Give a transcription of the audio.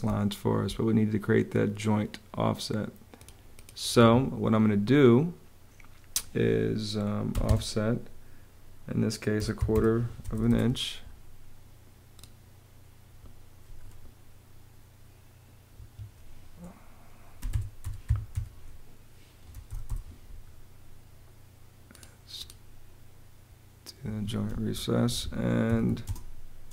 lines for us, but we need to create that joint offset. So what I'm going to do is offset, in this case, 1/4 of an inch. Let's do the joint recess and